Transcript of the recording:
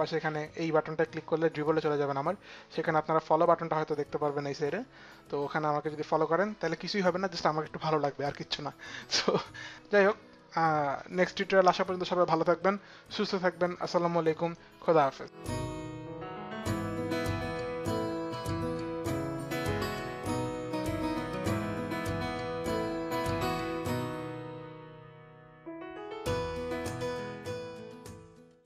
পাশে এখানে এই বাটনটা ক্লিক করলে ড্রিবলে চলে যাবেন আমার, সেখানে আপনারা ফলো বাটনটা হয়তো দেখতে পারবেন এই সাইডে। তো ওখানে আমাকে যদি ফলো করেন তাহলে কিছুই হবে না, জাস্ট আমাকে একটু ভালো লাগবে আর কিচ্ছু না। সো যাই হোক, নেক্সট টিউটোরিয়াল আসা পর্যন্ত সবাই ভালো থাকবেন, সুস্থ থাকবেন। আসসালামু আলাইকুম, খোদা হাফেজ।